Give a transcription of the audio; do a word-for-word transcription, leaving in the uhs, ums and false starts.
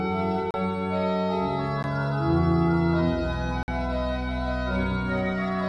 (no speech)